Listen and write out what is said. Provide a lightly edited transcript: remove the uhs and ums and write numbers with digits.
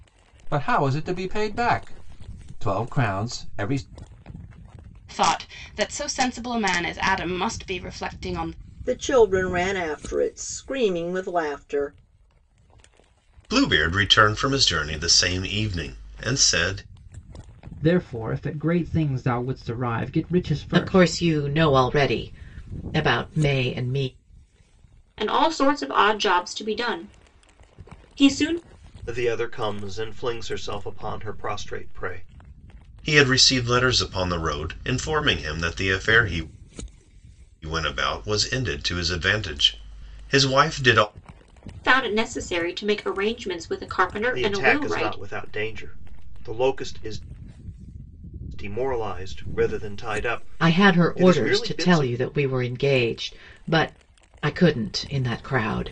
But how is it to be paid back? 12 crowns every... Thought that so sensible a man as Adam must be reflecting on... The children ran after it, screaming with laughter. Bluebeard returned from his journey the same evening, and said, Therefore, if at great things thou wouldst arrive, get riches first. Of course you know already about May and me. And all sorts of odd jobs to be done. He soon... The other comes and flings herself upon her prostrate prey. He had received letters upon the road, informing him that the affair he went about was ended to his advantage. His wife did all... Found it necessary to make arrangements with a carpenter and a wheelwright. The attack is not without danger. The locust is demoralized rather than tied up. I had her orders to tell you that we were engaged, but I couldn't in that crowd.